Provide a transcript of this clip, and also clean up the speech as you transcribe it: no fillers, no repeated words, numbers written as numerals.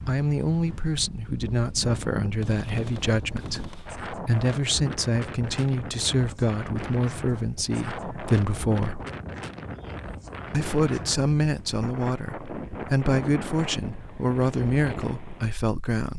I am the only person who did not suffer under that heavy judgment, and ever since I have continued to serve God with more fervency than before. I floated some minutes on the water, and by good fortune, or rather miracle, I felt ground.